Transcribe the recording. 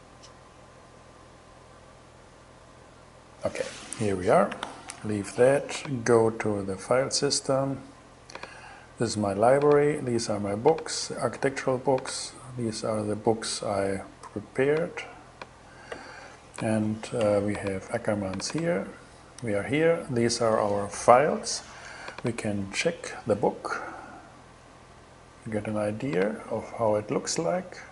Okay, here we are. Leave that, go to the file system. This is my library, these are my books, architectural books. These are the books I prepared. And we have Ackermanns here. We are here. These are our files. We can check the book, get an idea of how it looks like.